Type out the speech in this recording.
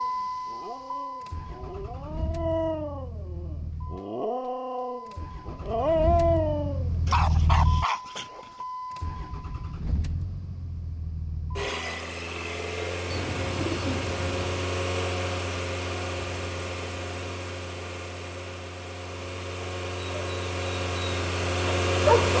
(no speech)